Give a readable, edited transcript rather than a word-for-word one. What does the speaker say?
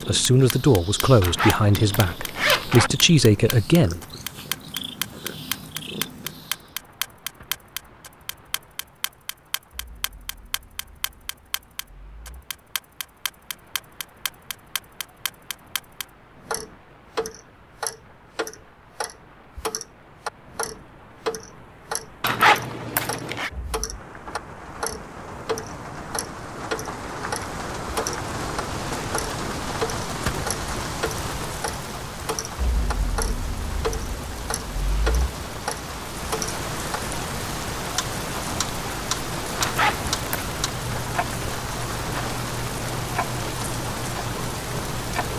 as soon as the door was closed behind his back. Mr. Cheesacre again.